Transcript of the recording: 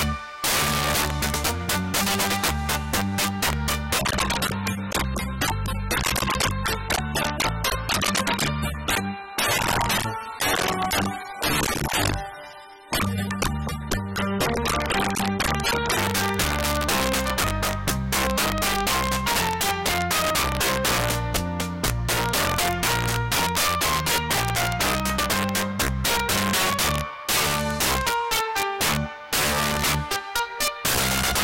(no speech)